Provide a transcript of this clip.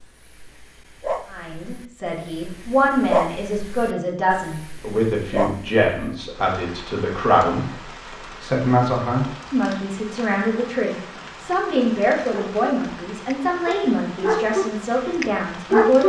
"Fine," said he. "One man is as good as a dozen." "With a few gems added to the crown," said Mazarin. "Monkeys had surrounded the tree, some being barefooted boy monkeys, and some lady monkeys dressed in silken gowns and gorgeous